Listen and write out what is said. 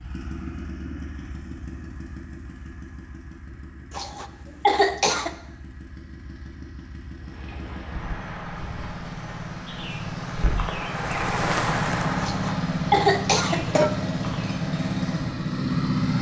(no speech)